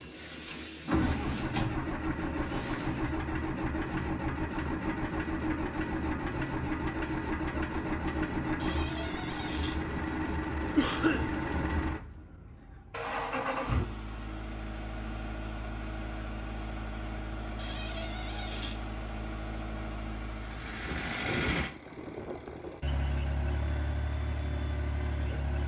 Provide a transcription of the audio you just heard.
(no speech)